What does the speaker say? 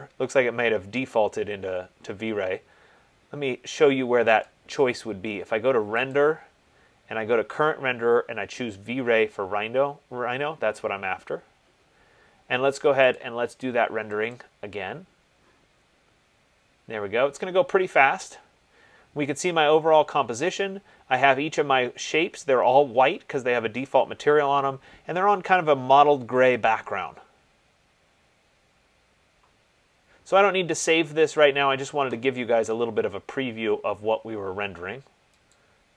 Looks like it might have defaulted into V-Ray. Let me show you where that choice would be. If I go to Render, and I go to Current Renderer, and I choose V-Ray for Rhino, that's what I'm after. And let's go ahead and let's do that rendering again. There we go. It's going to go pretty fast. We can see my overall composition. I have each of my shapes. They're all white because they have a default material on them, and they're on kind of a mottled gray background. So I don't need to save this right now. I just wanted to give you guys a little bit of a preview of what we were rendering.